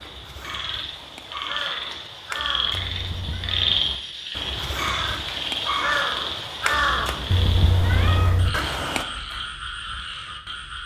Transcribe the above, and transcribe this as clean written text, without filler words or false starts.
(no speech)